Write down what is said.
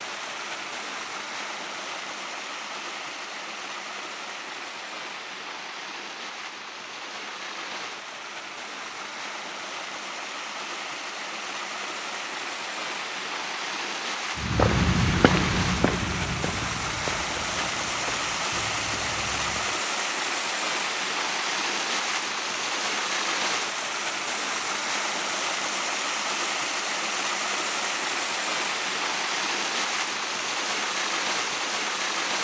(no speech)